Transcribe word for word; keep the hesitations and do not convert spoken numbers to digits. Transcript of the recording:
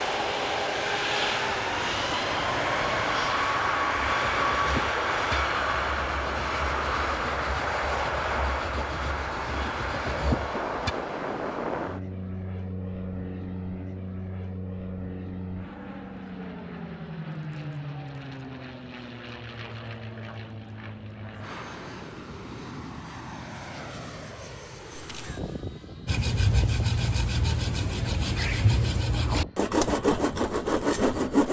(no speech)